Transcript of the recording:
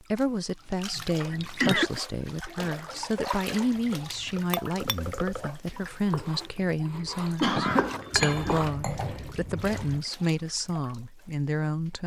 Ever was it fast day and fleshless day with her, so that by any means she might lighten the burthen that her friend must carry in his arms. So broad that the Bretons made a song in their own tongue.